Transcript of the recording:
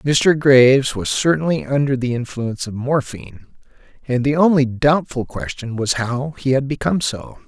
Mr. Graves was certainly under the influence of morphine, and the only doubtful question was how he had become so.